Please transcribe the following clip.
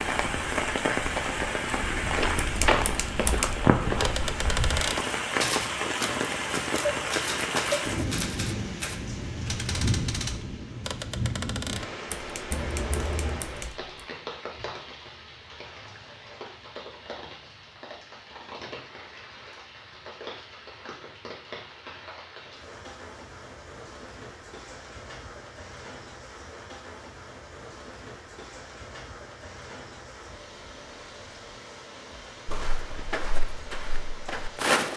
(no speech)